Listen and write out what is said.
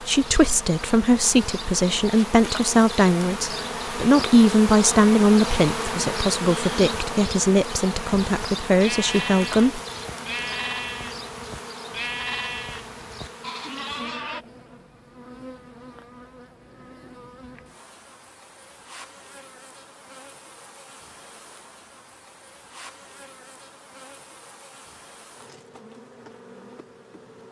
She twisted from her seated position and bent herself downwards, but not even by standing on the plinth was it possible for Dick to get his lips into contact with hers as she held them.